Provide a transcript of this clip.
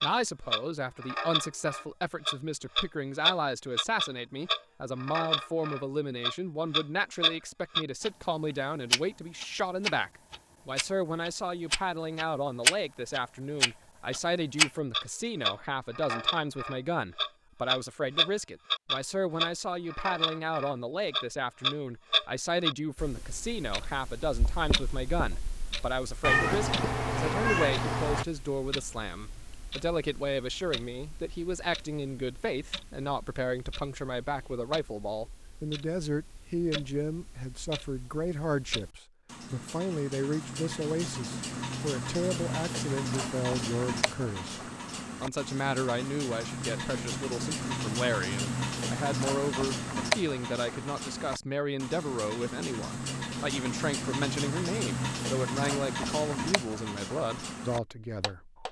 I suppose, after the unsuccessful efforts of Mr. Pickering's allies to assassinate me, as a mild form of elimination, one would naturally expect me to sit calmly down and wait to be shot in the back. Why, sir, when I saw you paddling out on the lake this afternoon, I sighted you from the casino 6 times with my gun, but I was afraid to risk it. Why, sir, when I saw you paddling out on the lake this afternoon, I sighted you from the casino 6 times with my gun, but I was afraid to risk it. As I turned away, he closed his door with a slam, a delicate way of assuring me that he was acting in good faith and not preparing to puncture my back with a rifle ball. In the desert, he and Jim had suffered great hardships, but finally they reached this oasis, where a terrible accident befell George Curtis. On such a matter, I knew I should get precious little sympathy from Larry, and I had, moreover, a feeling that I could not discuss Marion Devereaux with anyone. I even shrank from mentioning her name, though it rang like the call of bugles in my blood. Altogether.